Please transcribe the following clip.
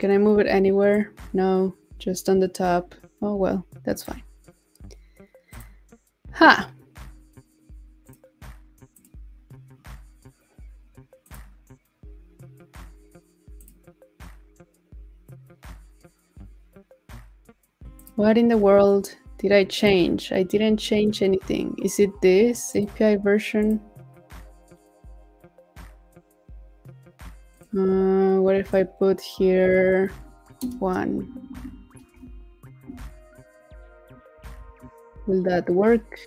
Can I move it anywhere? No, just on the top. Oh, well, that's fine. Ha! What in the world did I change? I didn't change anything. Is it this API version? What if I put here 1? Will that work?